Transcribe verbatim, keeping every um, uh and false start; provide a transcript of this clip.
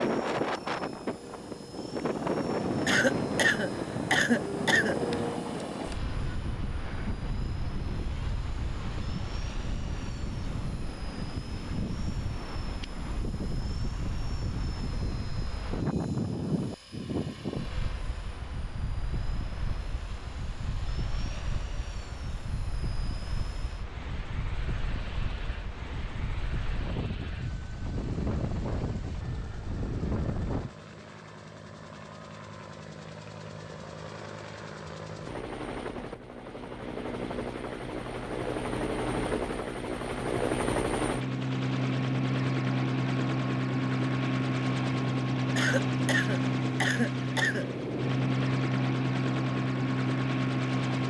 (no speech)